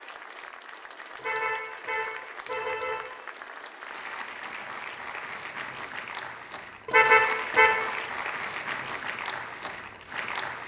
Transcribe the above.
(no speech)